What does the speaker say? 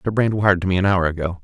Her brain wired to me an hour ago.